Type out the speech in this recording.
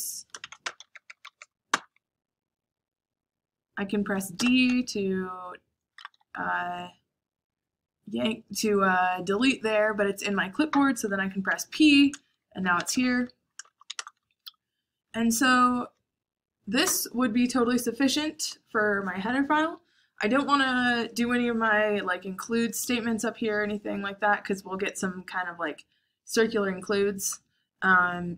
I can press D to delete there, but it's in my clipboard, so then I can press P, and now it's here. And so this would be totally sufficient for my header file. I don't want to do any of my like include statements up here or anything like that, because we'll get some kind of like circular includes.